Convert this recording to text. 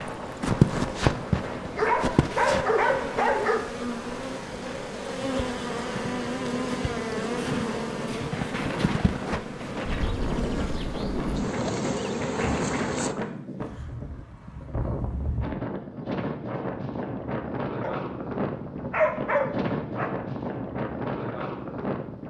(no speech)